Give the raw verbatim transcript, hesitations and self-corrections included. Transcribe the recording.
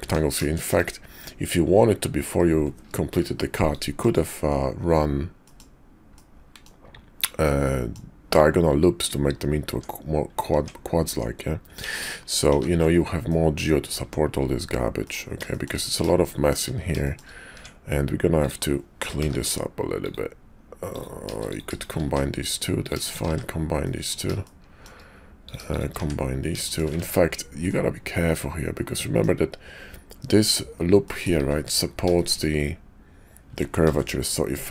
rectangles here. In fact, if you wanted to, before you completed the cut, you could have uh, run uh, diagonal loops to make them into a more quad quads like, yeah. So you know you have more geo to support all this garbage, okay? Because it's a lot of mess in here, and we're gonna have to clean this up a little bit. Uh, you could combine these two. That's fine. Combine these two. Uh, combine these two. In fact, you gotta be careful here, because remember that this loop here, right, supports the the curvature. So if